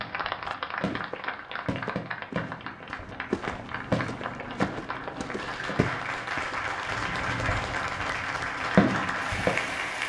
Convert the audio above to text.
(no speech)